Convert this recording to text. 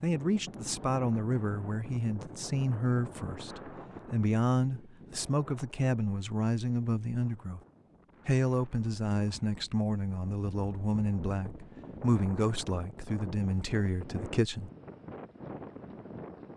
They had reached the spot on the river where he had seen her first, and beyond, the smoke of the cabin was rising above the undergrowth. Hale opened his eyes next morning on the little old woman in black, moving ghost-like through the dim interior to the kitchen.